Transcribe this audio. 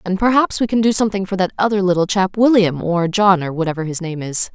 And perhaps we can do something for that other little chap, William or John or whatever his name is.